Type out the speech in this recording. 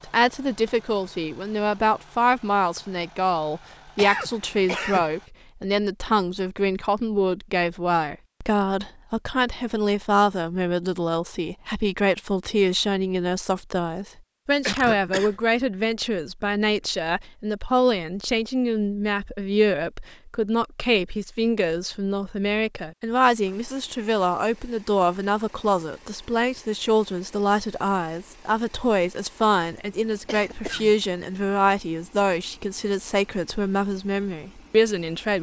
To add to the difficulty, when they were about 5 miles from their goal, the axle trees broke, and then the tongues of green cottonwood gave way. "God, our kind Heavenly Father," murmured little Elsie, happy grateful tears shining in her soft eyes. The French, however, were great adventurers by nature, and Napoleon, changing the map of Europe, could not keep his fingers from North America; and rising, Mrs. Travilla opened the door of another closet, displaying to the children's delighted eyes other toys as fine and in as great profusion and variety as those she considered sacred to her mother's memory. "Risen in trade